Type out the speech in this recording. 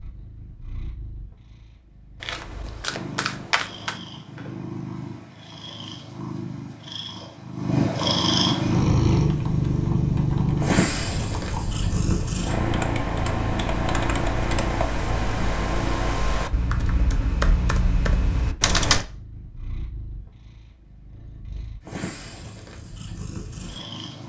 (no speech)